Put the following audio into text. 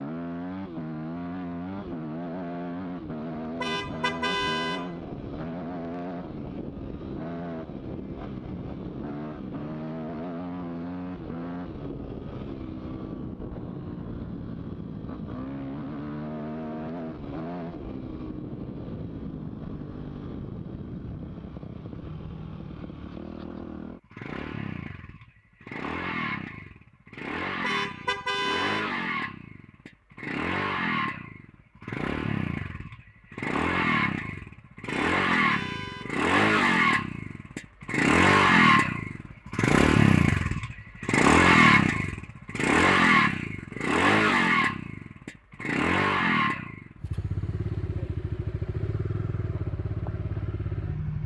(no speech)